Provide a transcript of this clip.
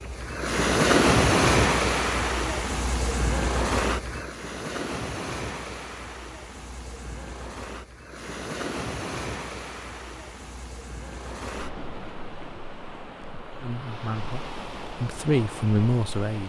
Mantap. And 3 from Remorse of Age.